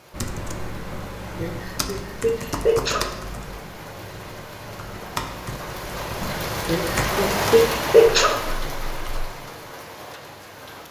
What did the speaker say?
(no speech)